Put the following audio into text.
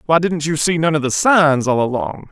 Why didn't you see none of the signs all along?